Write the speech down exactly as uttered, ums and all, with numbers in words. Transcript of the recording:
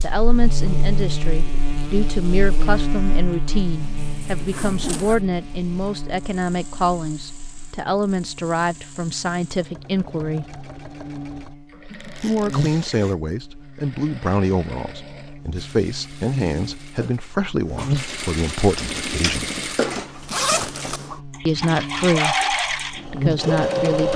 The elements in industry, due to mere custom and routine, have become subordinate in most economic callings to elements derived from scientific inquiry. He wore a clean sailor waist and blue brownie overalls, and his face and hands had been freshly washed for the important occasion. He is not free, because not really